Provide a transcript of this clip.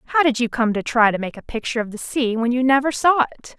How did you come to try to make a picture of the sea when you never saw it?